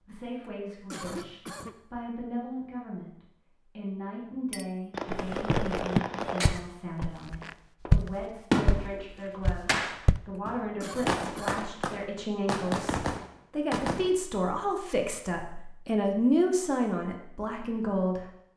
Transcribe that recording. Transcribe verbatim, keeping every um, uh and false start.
Safe ways for fish by a benevolent government. In night and day, the baby sounded on it. The wet still drenched their gloves. The water under bricks splashed their itching ankles. They got the feed store all fixed up, and a new sign on it, black and gold.